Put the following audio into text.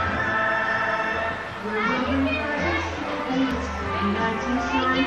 (no speech)